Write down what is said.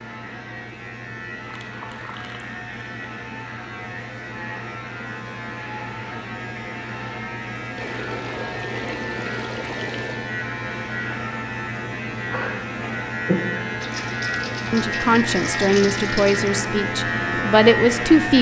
Conscience during Mr. Poyser's speech, but it was too feeble